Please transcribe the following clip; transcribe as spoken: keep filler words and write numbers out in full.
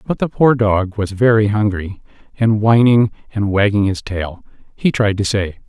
But the poor dog was very hungry, and whining and wagging his tail, he tried to say,